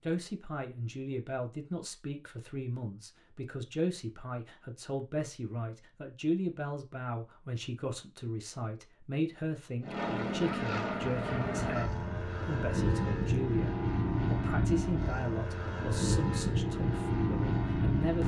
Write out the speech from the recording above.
Josie Pye and Julia Bell did not speak for 3 months because Josie Pye had told Bessie Wright that Julia Bell's bow when she got up to recite made her think of a chicken jerking its head, and Bessie told Julia that practising dialogue was some such tomfoolery and never